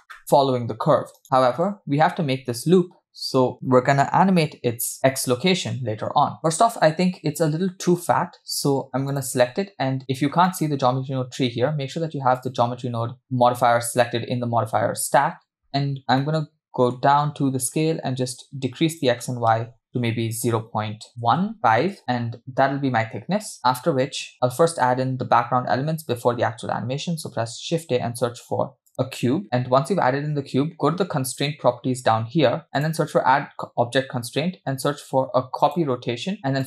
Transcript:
following the curve. However, we have to make this loop, so we're gonna animate its X location later on. First off, I think it's a little too fat, so I'm gonna select it. And if you can't see the geometry node tree here, make sure that you have the geometry node modifier selected in the modifier stack. And I'm gonna go down to the scale and just decrease the X and Y to maybe 0.15, and that'll be my thickness. After which, I'll first add in the background elements before the actual animation. So press Shift A and search for a cube. And once you've added in the cube, go to the constraint properties down here and then search for add object constraint and search for a copy rotation and then